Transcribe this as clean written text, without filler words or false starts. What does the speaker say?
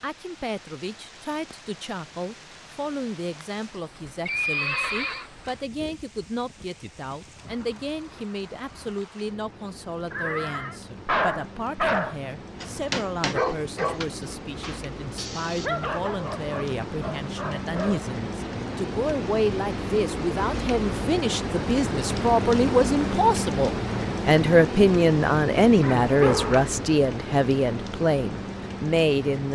Akim Petrovich tried to chuckle, following the example of His Excellency, but again he could not get it out, and again he made absolutely no consolatory answer. But apart from her, several other persons were suspicious and inspired involuntary apprehension and uneasiness. To go away like this without having finished the business properly was impossible. And her opinion on any matter is rusty and heavy and plain, made in